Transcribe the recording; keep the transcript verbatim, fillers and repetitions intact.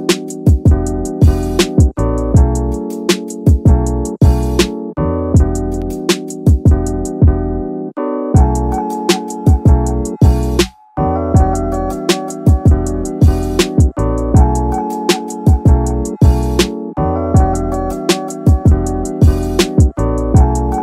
(no speech)